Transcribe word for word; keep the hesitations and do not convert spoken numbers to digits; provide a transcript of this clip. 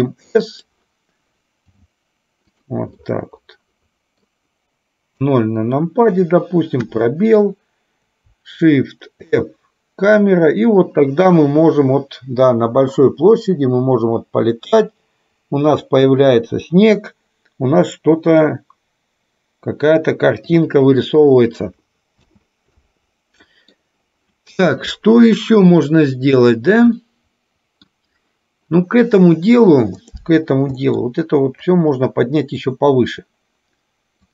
S. Вот так вот. ноль на нампаде, допустим, пробел, Shift F, камера. И вот тогда мы можем вот, да, на большой площади мы можем вот полетать. У нас появляется снег. У нас что-то, какая-то картинка вырисовывается. Так, что еще можно сделать, да? Ну, к этому делу, к этому делу, вот это вот все можно поднять еще повыше.